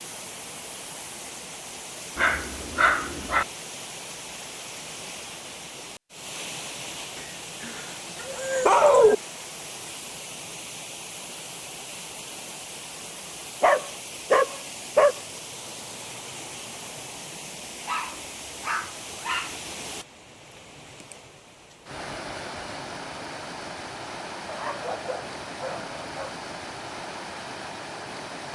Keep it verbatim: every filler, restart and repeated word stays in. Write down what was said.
(no speech)